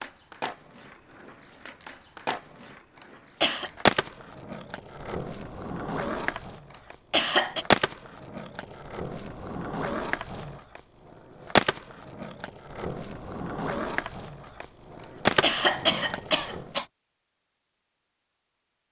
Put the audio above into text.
(no speech)